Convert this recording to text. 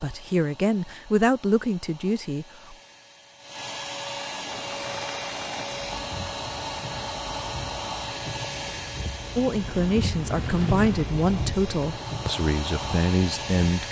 But here again, without looking to duty, all inclinations are combined in one total series of fannies and